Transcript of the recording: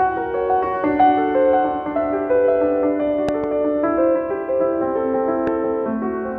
(no speech)